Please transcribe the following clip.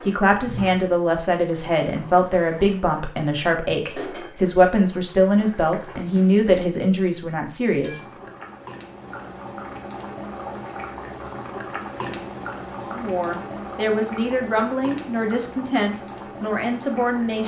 He clapped his hand to the left side of his head and felt there a big bump and a sharp ache. His weapons were still in his belt, and he knew that his injuries were not serious. War. There was neither grumbling, nor discontent, nor insubordination